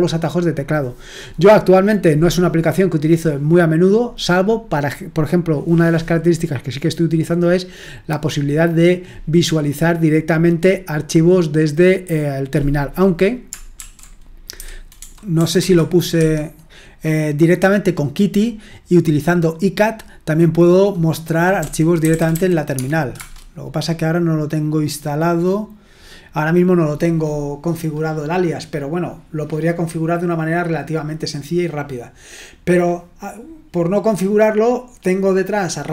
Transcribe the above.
los atajos de teclado. Yo actualmente no es una aplicación que utilizo muy a menudo, salvo para, por ejemplo, una de las características que sí que estoy utilizando es la posibilidad de visualizar directamente archivos desde el terminal, aunque no sé si lo puse directamente con Kitty, y utilizando iCat también puedo mostrar archivos directamente en la terminal. Lo que pasa es que ahora no lo tengo instalado. Ahora mismo no lo tengo configurado el alias, pero bueno, lo podría configurar de una manera relativamente sencilla y rápida. Pero por no configurarlo, tengo detrás a